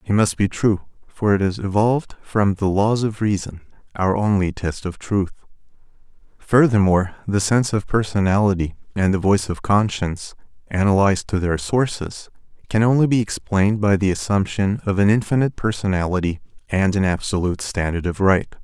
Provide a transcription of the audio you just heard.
He must be true, for it is evolved from the laws of reason, our only test of truth. Furthermore, the sense of personality and the voice of conscience, analyzed to their sources, can only be explained by the assumption of an infinite personality and an absolute standard of right.